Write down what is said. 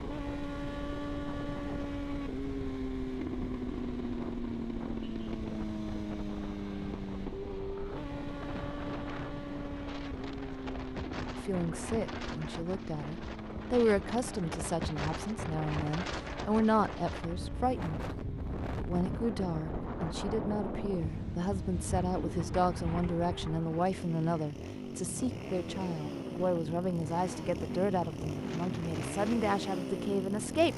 Feeling sick when she looked at her. They were accustomed to such an absence now and then, and were not, at first, frightened. But when it grew dark, and she did not appear, the husband set out with his dogs in one direction and the wife in another, to seek their child. The boy was rubbing his eyes to get the dirt out of them. The monkey made a sudden dash out of the cave and escaped.